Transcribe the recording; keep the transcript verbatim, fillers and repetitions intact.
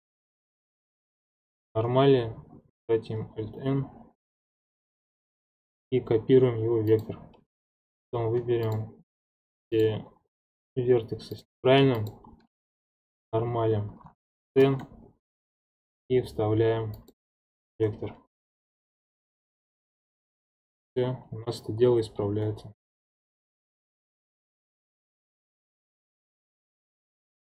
нормали, тратим Alt N и копируем его вектор. Потом выберем все вертексы с неправильным нормалем N и вставляем вектор. Все, у нас это дело исправляется.